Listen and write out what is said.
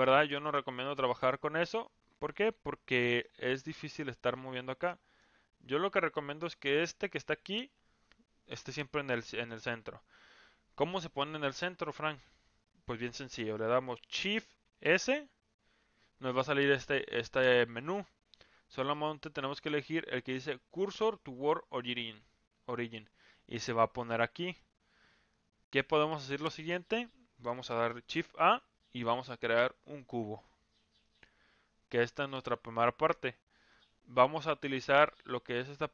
¿verdad? Yo no recomiendo trabajar con eso. ¿Por qué? Porque es difícil estar moviendo acá. Yo lo que recomiendo es que este que está aquí esté siempre en el centro. ¿Cómo se pone en el centro, Frank? Pues bien sencillo, le damos Shift S, nos va a salir este menú. Solamente tenemos que elegir el que dice Cursor to World Origin y se va a poner aquí. ¿Qué podemos hacer? Lo siguiente, vamos a dar Shift A y vamos a crear un cubo, que esta es nuestra primera parte. Vamos a utilizar lo que es esta